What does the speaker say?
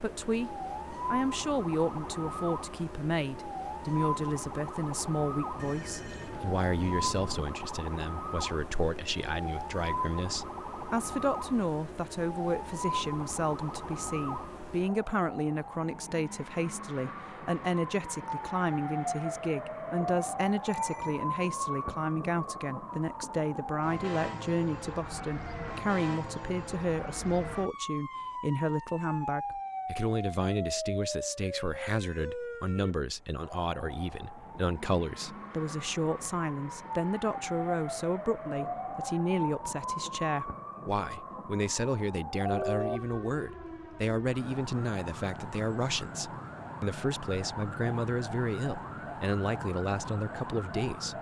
But I am sure we oughtn't to afford to keep a maid, demurred Elizabeth in a small, weak voice. And why are you yourself so interested in them? Was her retort as she eyed me with dry grimness. As for Dr. North, that overworked physician was seldom to be seen, being apparently in a chronic state of hastily and energetically climbing into his gig, and as energetically and hastily climbing out again. The next day the bride-elect journeyed to Boston, carrying what appeared to her a small fortune in her little handbag. I could only divine and distinguish that stakes were hazarded on numbers and on odd or even, and on colours. There was a short silence. Then the doctor arose so abruptly that he nearly upset his chair. Why? When they settle here, they dare not utter even a word. They are ready even to deny the fact that they are Russians. In the first place, my grandmother is very ill, and unlikely to last another couple of days.